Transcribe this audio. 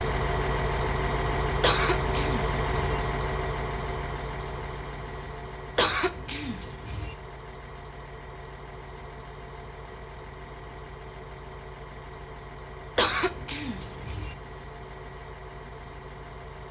(no speech)